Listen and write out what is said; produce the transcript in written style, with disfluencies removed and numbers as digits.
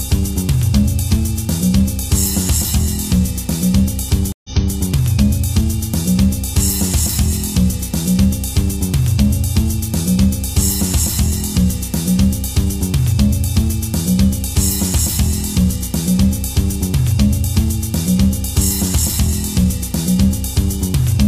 (no speech)